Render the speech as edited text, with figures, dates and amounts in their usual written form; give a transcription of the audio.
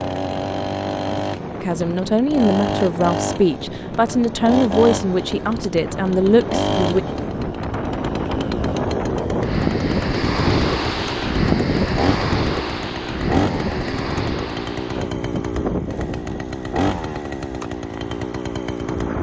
sarcasm not only in the matter of Ralph's speech, but in the tone of voice in which he uttered it, and the looks with which